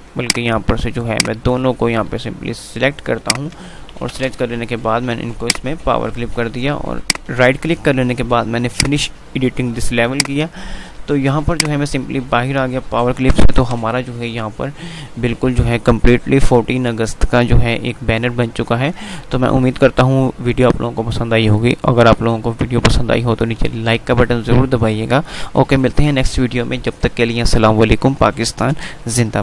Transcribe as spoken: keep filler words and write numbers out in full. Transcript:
बल्कि यहाँ पर से जो है मैं दोनों को यहाँ पे सिंपली सिलेक्ट करता हूँ और सिलेक्ट कर लेने के बाद मैंने इनको इसमें पावर क्लिप कर दिया और राइट क्लिक कर लेने के बाद मैंने फिनिश एडिटिंग दिस लेवल किया। तो यहाँ पर जो है मैं सिंपली बाहर आ गया पावर क्लिप से। तो हमारा जो है यहाँ पर बिल्कुल जो है कम्प्लीटली चौदह अगस्त का जो है एक बैनर बन चुका है। तो मैं उम्मीद करता हूँ वीडियो आप लोगों को पसंद आई होगी। अगर आप लोगों को वीडियो पसंद आई हो तो नीचे लाइक का बटन ज़रूर दबाइएगा। ओके, मिलते हैं नेक्स्ट वीडियो में। जब तक के लिए अस्सलाम वालेकुम, पाकिस्तान जिंदाबाद।